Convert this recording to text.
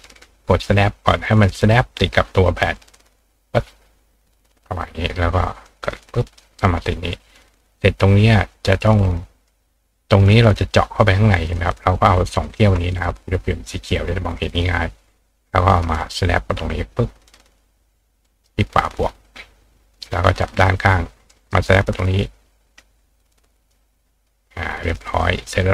กด snap ก่อนให้มัน snap ติดกับตัวแผ่นปั๊บประมาณนี้แล้วก็กดปุ๊บสมาตินี้เสร็จตรงนี้จะต้องตรงนี้เราจะเจาะเข้าไปข้างในใช่ไหมครับเราก็เอา2เที่ยวนี้นะครับเดี๋ยวเปลี่ยนสีเขียวจะมองเห็นง่ายๆแล้วก็เอามา snap ตรงนี้ปุ๊บที่ขวาบวกแล้วก็จับด้านข้างมา snap ตรงนี้เรียบร้อยเสร็จแล้ว